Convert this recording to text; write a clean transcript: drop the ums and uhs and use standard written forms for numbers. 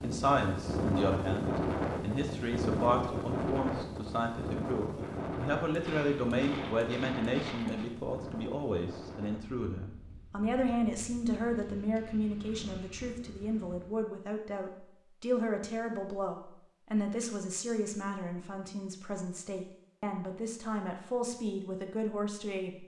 In science, on the other hand, in history so far as it conforms to scientific proof, we have a literary domain where the imagination may be thought to be always an intruder. On the other hand, it seemed to her that the mere communication of the truth to the invalid would, without doubt, deal her a terrible blow, and that this was a serious matter in Fantine's present state, and but this time at full speed with a good horse to aid.